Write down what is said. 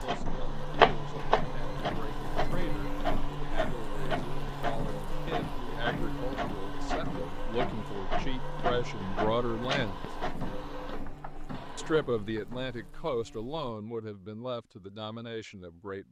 plus rules and breaking the trader and follow into agricultural settlement looking for cheap, fresh, and broader lands. A strip of the Atlantic coast alone would have been left to the domination of Great